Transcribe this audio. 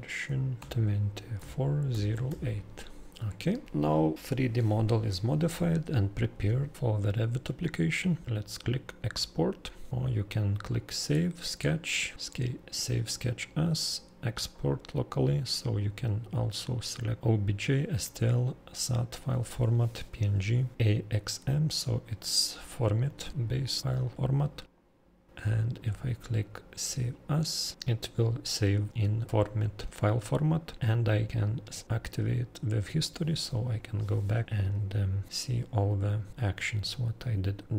version 2408. Okay, now 3D model is modified and prepared for the Revit application. Let's click export, or you can click save sketch, save sketch as, export locally. So you can also select OBJ, STL, SAT file format, PNG, AXM, so it's format based file format. And if I click save as, it will save in format file format, and I can activate Web History, so I can go back and see all the actions what I did